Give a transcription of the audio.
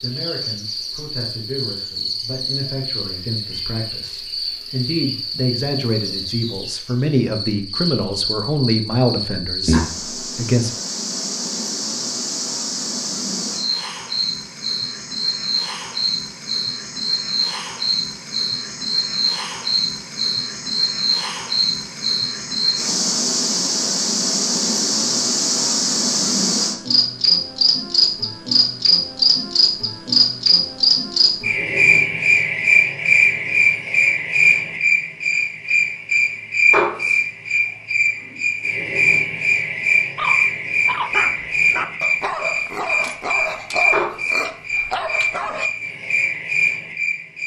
The Americans protested vigorously, but ineffectually against this practice. Indeed, they exaggerated its evils, for many of the criminals were only mild offenders against